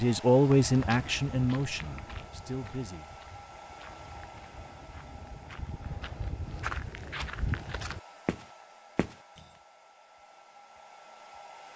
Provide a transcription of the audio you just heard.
is always in action and motion, still busy.